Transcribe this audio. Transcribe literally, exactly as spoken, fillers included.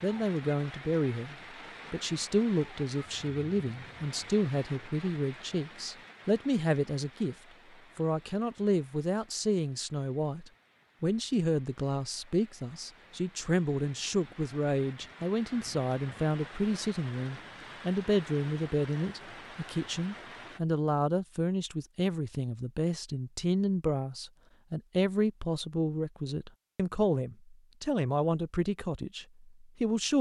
Then they were going to bury her, but she still looked as if she were living, and still had her pretty red cheeks. "Let me have it as a gift, for I cannot live without seeing Snow White." When she heard the glass speak thus, she trembled and shook with rage. They went inside and found a pretty sitting room, and a bedroom with a bed in it, a kitchen, and a larder furnished with everything of the best in tin and brass, and every possible requisite. "And call him. Tell him I want a pretty cottage. He will surely